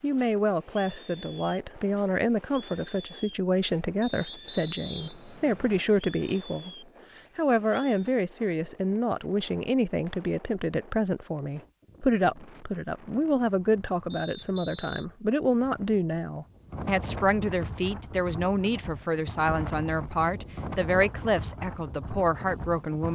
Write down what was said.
"You may well class the delight, the honour, and the comfort of such a situation together," said Jane. "They are pretty sure to be equal. However, I am very serious in not wishing anything to be attempted at present for me. Put it up. We will have a good talk about it some other time, but it will not do now." They had sprung to their feet. There was no need for further silence on their part. The very cliffs echoed the poor heart-broken woman's